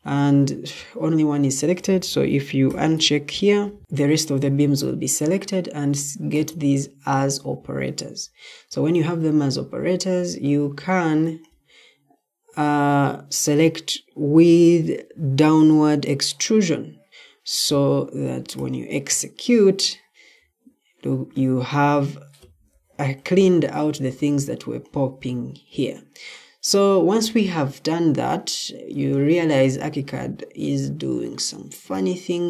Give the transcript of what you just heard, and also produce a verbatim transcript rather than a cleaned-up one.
and only one is selected. So if you uncheck here, the rest of the beams will be selected, and get these as operators. So when you have them as operators, you can uh, select with downward extrusion, so that when you execute, you have uh, cleaned out the things that were popping here. So once we have done that, you realize ArchiCAD is doing some funny things.